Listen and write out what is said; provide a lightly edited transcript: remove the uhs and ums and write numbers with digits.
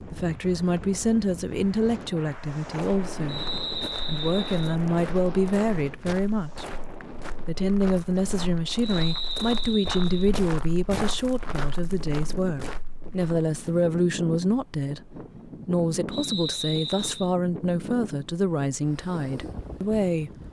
The factories might be centers of intellectual activity also, and work in them might well be varied very much. The tending of the necessary machinery might to each individual be but a short part of the day's work. Nevertheless, the revolution was not dead, nor was it possible to say thus far and no further to the rising tide. Away,